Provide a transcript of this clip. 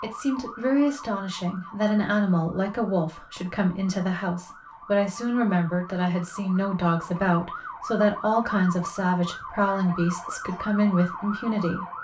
It seemed very astonishing that an animal like a wolf should come into the house, but I soon remembered that I had seen no dogs about, so that all kinds of savage, prowling beasts could come in with impunity.